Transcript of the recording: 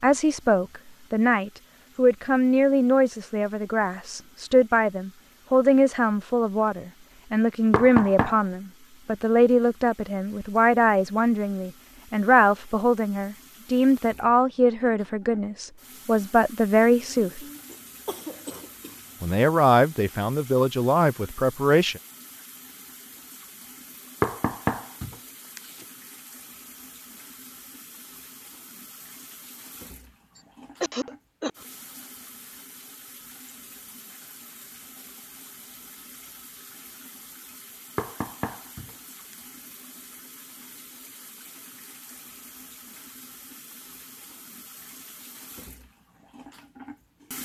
As he spoke, the knight, who had come nearly noiselessly over the grass, stood by them, holding his helm full of water, and looking grimly upon them. But the lady looked up at him with wide eyes wonderingly, and Ralph, beholding her, deemed that all he had heard of her goodness was but the very sooth. When they arrived, they found the village alive with preparation.